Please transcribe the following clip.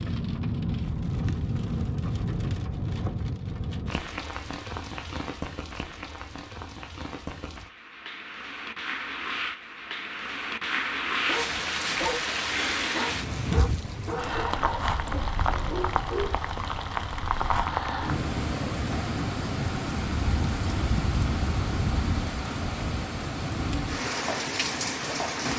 (no speech)